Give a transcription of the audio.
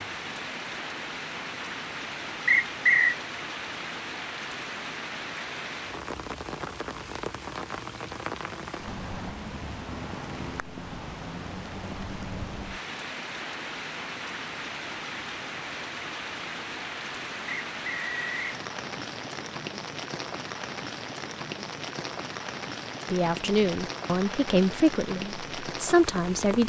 The afternoon, he came frequently, sometimes every